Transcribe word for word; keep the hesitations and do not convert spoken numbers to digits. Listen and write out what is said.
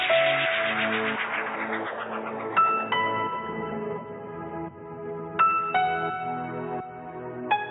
(no speech)